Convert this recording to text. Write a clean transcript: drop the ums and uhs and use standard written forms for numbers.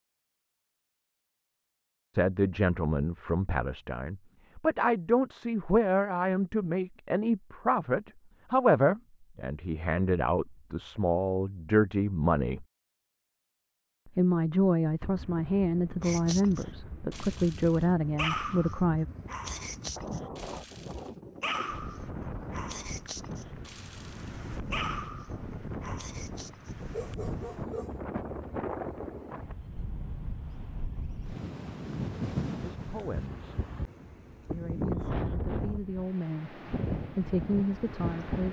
said the gentleman from Palestine, "but I don't see where I am to make any profit. However," and he handed out the small, dirty money. In my joy, I thrust my hand into the live embers, but quickly drew it out again with a cry of... Poems. The Arabian sat at the feet of the old man, and taking his guitar, played